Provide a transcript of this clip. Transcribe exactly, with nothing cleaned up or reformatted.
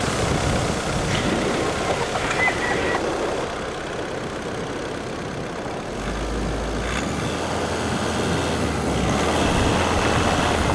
(no speech)